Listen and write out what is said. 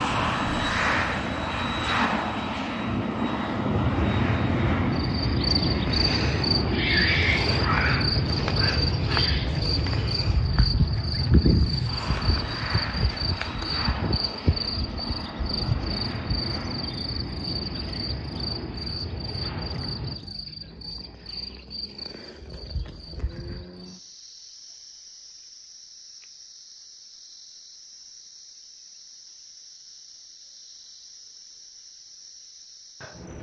(no speech)